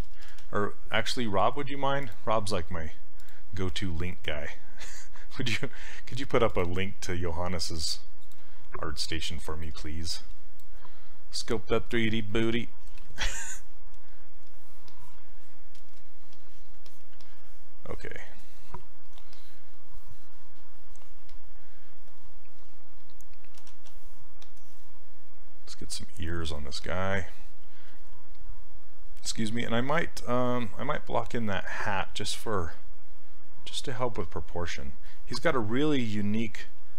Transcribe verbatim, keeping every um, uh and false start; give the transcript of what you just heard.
Or actually, Rob, would you mind? Rob's like my go-to link guy. Would you, could you put up a link to Johannes's ArtStation for me, please? Scoped up three D booty. Okay. Let's get some ears on this guy. Excuse me, and I might um, I might block in that hat just for just to help with proportion. He's got a really unique